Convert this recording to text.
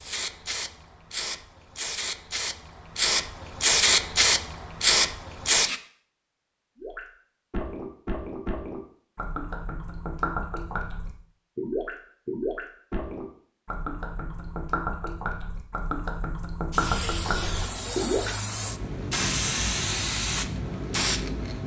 (no speech)